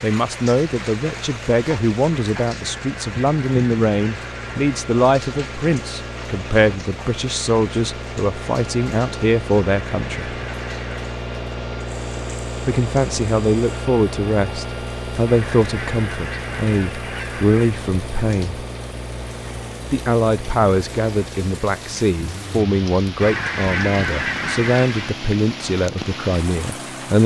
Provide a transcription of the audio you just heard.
They must know that the wretched beggar who wanders about the streets of London in the rain leads the life of a prince compared with the British soldiers who are fighting out here for their country. We can fancy how they looked forward to rest, how they thought of comfort, aid, relief from pain. The Allied powers gathered in the Black Sea, forming one great armada, surrounded the peninsula of the Crimea, and